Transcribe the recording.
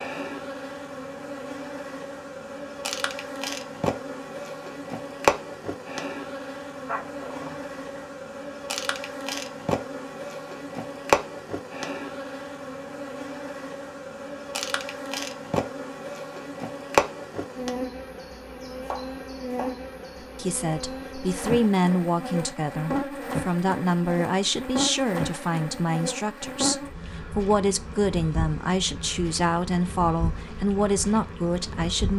He said, "Be 3 men walking together. From that number, I should be sure to find my instructors. For what is good in them, I should choose out and follow, and what is not good, I should